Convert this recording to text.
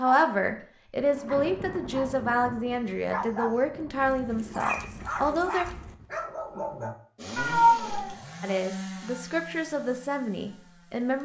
However, it is believed that the Jews of Alexandria did the work entirely themselves, although the Scriptures of the Semini, in memory